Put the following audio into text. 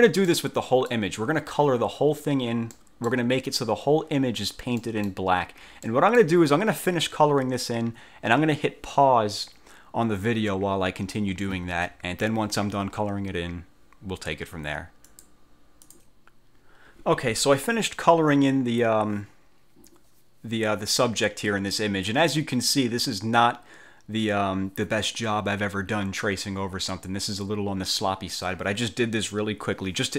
We're going to do this with the whole image. We're going to color the whole thing in. We're going to make it so the whole image is painted in black. And what I'm going to do is I'm going to finish coloring this in, and I'm going to hit pause on the video while I continue doing that. And then once I'm done coloring it in, we'll take it from there. Okay, so I finished coloring in the subject here in this image, and as you can see, this is not the best job I've ever done tracing over something. This is a little on the sloppy side, but I just did this really quickly just